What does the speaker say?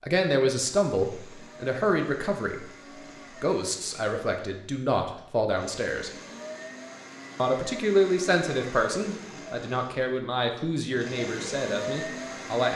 Again there was a stumble, and a hurried recovery. Ghosts, I reflected, do not fall downstairs. Not a particularly sensitive person. I did not care what my who's your neighbor said of me. All I